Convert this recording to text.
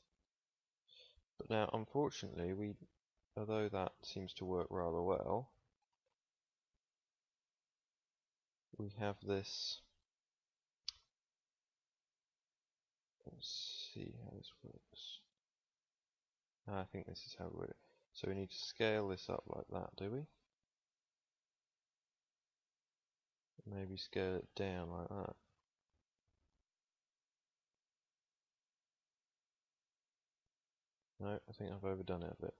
But now, unfortunately, although that seems to work rather well, we have this. Let's see how this works. I think this is how we work. So we need to scale this up like that, do we? Maybe scale it down like that. No, I think I've overdone it a bit.